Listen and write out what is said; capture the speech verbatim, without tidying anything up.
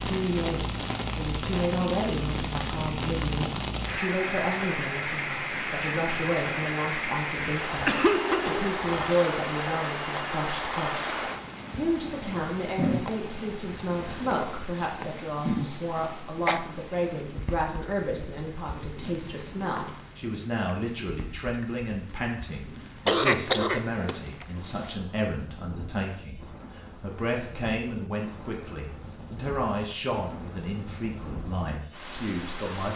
Too late. It was too late already when I called misery. Too late for everything that was left away from the lost after baseball. The tasting joy that we longed in our crushed hearts. Came to the town, the air and a faint taste and smell of smoke, perhaps after all, more a loss of the fragrance of grass and herbage than any positive taste or smell. She was now literally trembling and panting against her temerity in such an errant undertaking. Her breath came and went quickly, and her eyes shone with an infrequent light. Fused on my